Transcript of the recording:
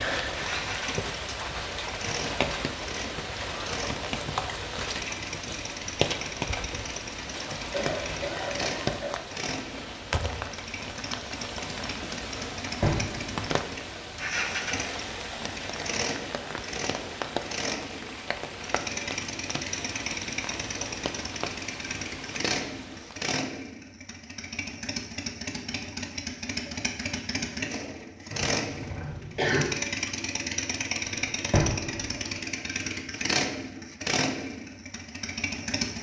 (no speech)